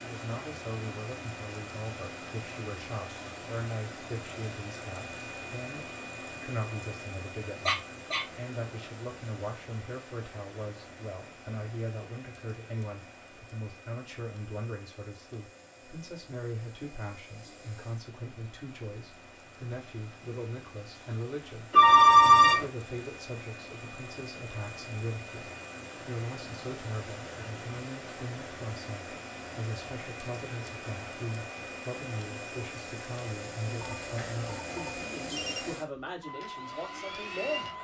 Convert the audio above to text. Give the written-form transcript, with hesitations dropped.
It is not as though we were looking for a revolver if she were sharp, or a knife if she had been stout. Then I could not resist another dig at life, and that we should look in a washroom here for a towel was, well, an idea that wouldn't occur to anyone but the most amateur and blundering sort of sleuth. Princess Mary had two passions, and consequently two joys: her nephew, little Nicholas, and religion, and these were the favourite subjects of the prince's attacks and ridicule. Your loss is so terrible that I can only explain it to myself as a special providence of God who, loving you, wishes to try you under a slight motive. People who have imaginations want something more.